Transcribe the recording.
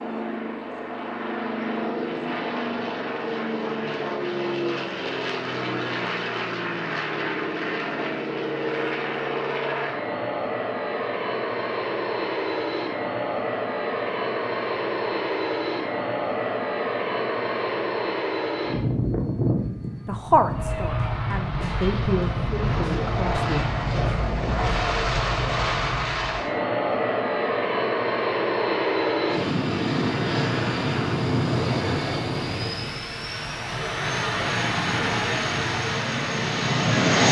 The horrid story, and they peeled fearfully across the